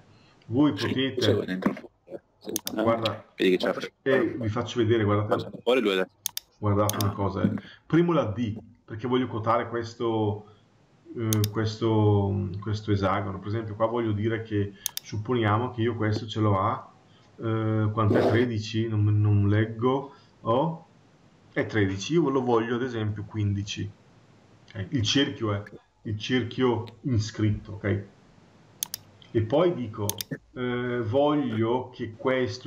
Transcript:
Voi potete... Guarda, vi faccio vedere, guardate una cosa. Primo la D, perché voglio quotare questo esagono. Per esempio qua voglio dire che supponiamo che io questo ce l'ho a quant'è, 13, non leggo, è 13, io lo voglio ad esempio 15. Okay? Il cerchio è il cerchio iscritto, ok? E poi dico voglio che questo